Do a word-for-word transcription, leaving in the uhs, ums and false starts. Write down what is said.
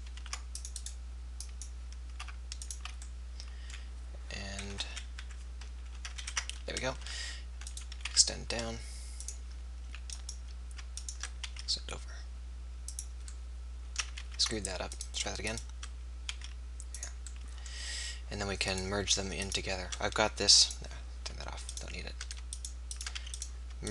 And there we go. Extend down. Extend over. Screwed that up. Let's try that again. Yeah. And then we can merge them in together. I've got this. No, turn that off. Don't need it.